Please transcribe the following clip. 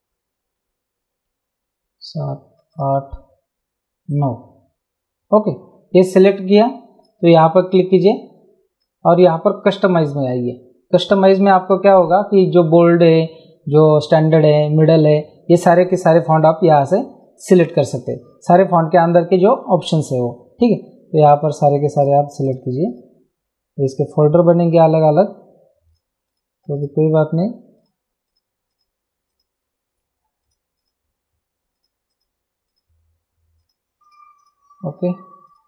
7, 8, 9। Okay, ये select किया तो यहाँ पर क्लिक कीजिए और यहाँ पर कस्टमाइज में आइए। कस्टमाइज में आपको क्या होगा कि जो बोल्ड है, जो स्टैंडर्ड है, मिडल है, ये सारे के सारे फॉन्ट आप यहाँ से सिलेक्ट कर सकते हैं। सारे फॉन्ट के अंदर के जो ऑप्शंस है वो, ठीक है। तो यहाँ पर सारे के सारे आप सिलेक्ट कीजिए। तो इसके फोल्डर बनेंगे अलग अलग, तो भी कोई बात नहीं। ओके,